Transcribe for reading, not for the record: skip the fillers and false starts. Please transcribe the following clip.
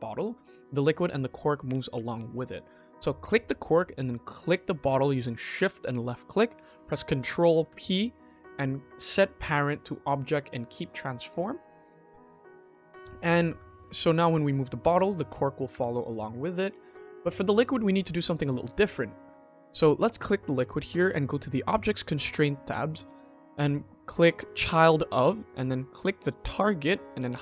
bottle, the liquid and the cork moves along with it. So click the cork and then click the bottle using shift and left click, press Ctrl P and set parent to object and keep transform. And so now when we move the bottle, the cork will follow along with it. But for the liquid, we need to do something a little different. So let's click the liquid here and go to the Objects Constraint tabs and click Child of, and then click the target and then